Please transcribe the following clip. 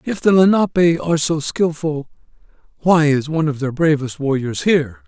If the Lenape are so skillful, why is one of their bravest warriors here?